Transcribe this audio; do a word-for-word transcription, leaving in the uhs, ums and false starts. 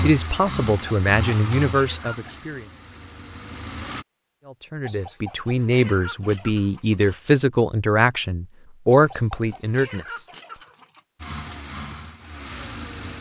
It is possible to imagine a universe of experience. The alternative between neighbors would be either physical interaction or complete inertness.